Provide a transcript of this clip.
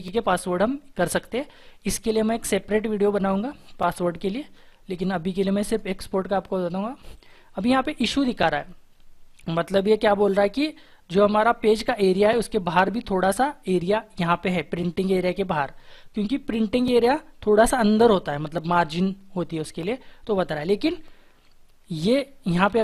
के पासवर्ड हम कर सकते हैं। इसके लिए मैं एक सेपरेट वीडियो बनाऊंगा पासवर्ड के लिए, लेकिन अभी के लिए मैं सिर्फ एक्सपोर्ट का आपको बताऊंगा। अभी यहाँ पे इशू दिखा रहा है, मतलब ये क्या बोल रहा है कि जो हमारा पेज का एरिया है उसके बाहर भी थोड़ा सा एरिया यहाँ पे है, प्रिंटिंग एरिया के बाहर, क्योंकि प्रिंटिंग एरिया थोड़ा सा अंदर होता है, मतलब मार्जिन होती है उसके लिए, तो बता रहा है। लेकिन ये यहाँ पे